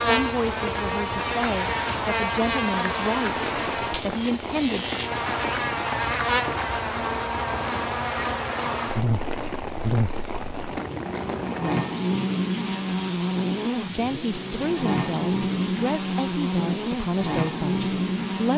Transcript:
Some voices were heard to say that the gentleman was right, that he intended Then he threw himself, dressed as he was, upon a sofa.